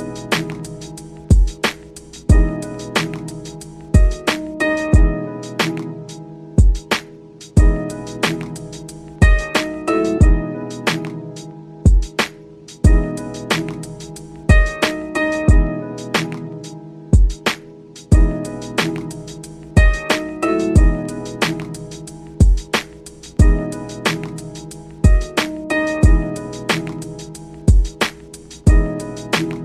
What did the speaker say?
(no speech)